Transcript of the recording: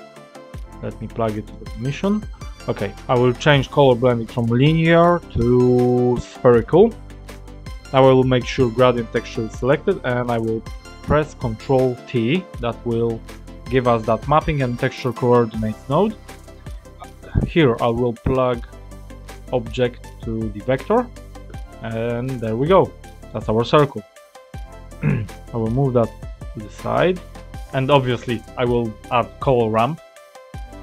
Let me plug it to the permission. Okay, I will change color blending from linear to spherical. I will make sure gradient texture is selected, and I will press Ctrl T. That will give us that mapping and texture coordinates node. Here I will plug object to the vector, and there we go. That's our circle. I will move that to the side, and obviously I will add color ramp.